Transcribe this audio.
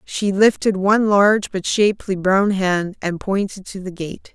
She lifted one large but shapely brown hand and pointed to the gate.